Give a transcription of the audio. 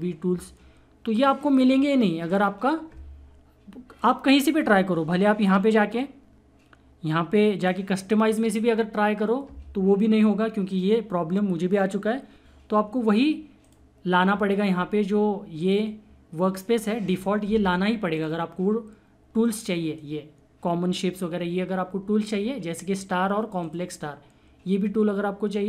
vTools, तो ये आपको मिलेंगे नहीं अगर आप कहीं से भी ट्राई करो, भले आप यहाँ पे जाके कस्टमाइज में से भी अगर ट्राई करो तो वो भी नहीं होगा, क्योंकि ये प्रॉब्लम मुझे भी आ चुका है। तो आपको वही लाना पड़ेगा, यहाँ पे जो ये वर्कस्पेस है डिफ़ॉल्ट ये लाना ही पड़ेगा अगर आपको टूल्स चाहिए। ये कॉमन शेप्स वगैरह ये अगर आपको टूल्स चाहिए, जैसे कि स्टार और कॉम्प्लेक्स स्टार, ये भी टूल अगर आपको चाहिए